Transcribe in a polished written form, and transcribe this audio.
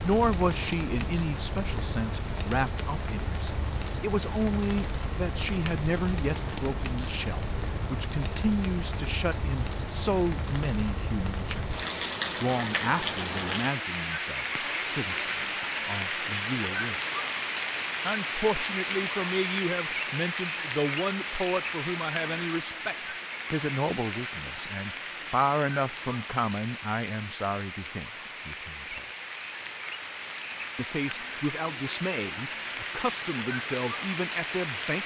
nor was she in any special sense wrapped up in herself. It was only that she had never yet broken the shell which continues to shut in so many human chests, long after they imagine themselves citizens of the real world. Unfortunately for me, you have mentioned the one poet for whom I have any respect. 'Tis a noble weakness, and far enough from common, I am sorry to think, returned Horace. The face without dismay, accustom themselves even at their banquets